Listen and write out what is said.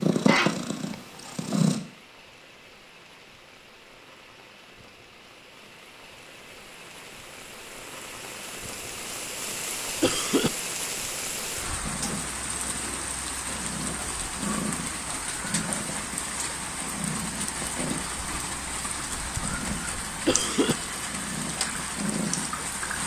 (no speech)